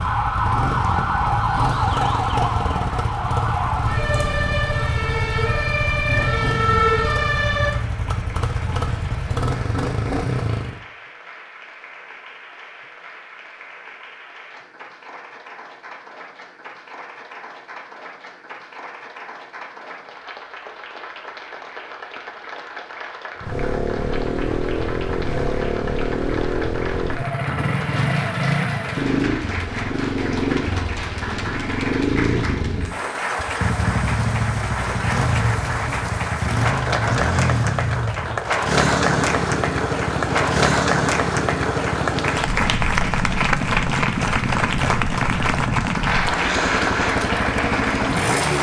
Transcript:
(no speech)